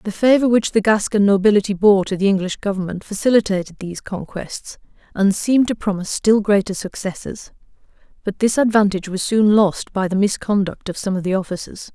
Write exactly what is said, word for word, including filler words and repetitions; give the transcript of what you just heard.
The favour which the Gascon nobility bore to the English government facilitated these conquests, and seemed to promise still greater successes. But this advantage was soon lost by the misconduct of some of the officers.